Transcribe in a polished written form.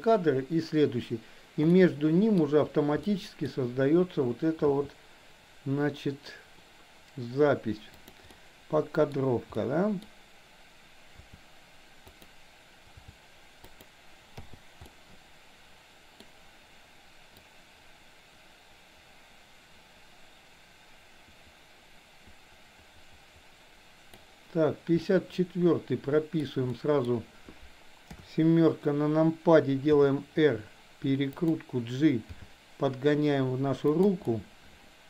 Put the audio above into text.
кадр и следующий. И между ним уже автоматически создается вот эта вот, значит, запись. Подкадровка, да? Так, 54-й прописываем сразу. Семерка на нампаде, делаем R, перекрутку G, подгоняем в нашу руку.